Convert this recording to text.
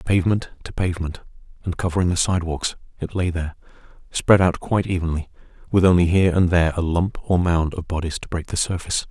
Pavement to pavement, and covering the sidewalks, it lay there, spread out quite evenly, with only here and there a lump or mound of bodies to break the surface.